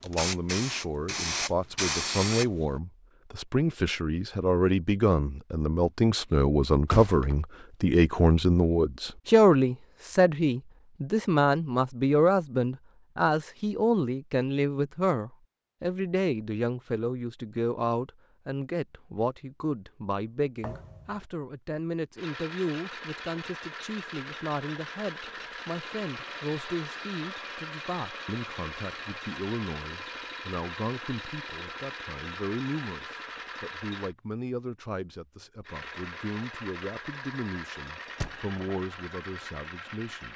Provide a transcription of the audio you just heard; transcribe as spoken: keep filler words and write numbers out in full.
Along the main shore, in spots where the sun lay warm, the spring fisheries had already begun, and the melting snow was uncovering the acorns in the woods. "Surely," said he, "this man must be your husband, as he only can live with her." Every day the young fellow used to go out and get what he could by begging. After a ten minutes' interview, which consisted chiefly of nodding the head, my friend rose to his feet to depart. In contact with the Illinois and Algonquin people at that time very numerous, but who, like many other tribes at this epoch, were doomed to a rapid diminution from wars with other savage nations.